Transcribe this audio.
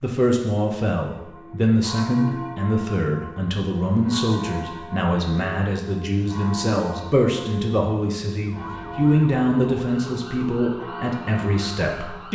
The first wall fell, then the second and the third, until the Roman soldiers, now as mad as the Jews themselves, burst into the holy city, hewing down the defenseless people at every step.